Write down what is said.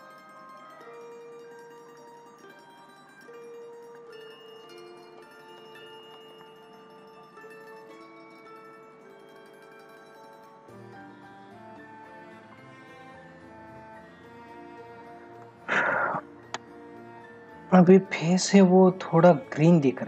अभी फेस है वो थोड़ा ग्रीन दिख रहा है।